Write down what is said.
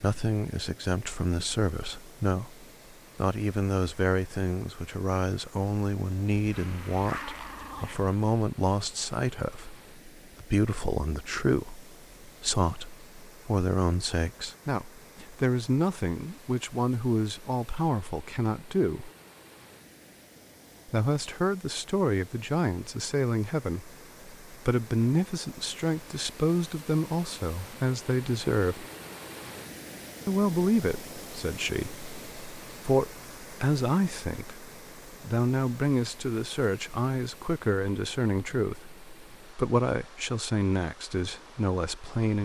Nothing is exempt from this service, no, not even those very things which arise only when need and want are for a moment lost sight of, the beautiful and the true, sought for their own sakes. Now, there is nothing which one who is all-powerful cannot do. Thou hast heard the story of the giants assailing heaven, but a beneficent strength disposed of them also, as they deserve. I well believe it, said she, for, as I think, thou now bringest to the search eyes quicker in discerning truth. But what I shall say next is no less plain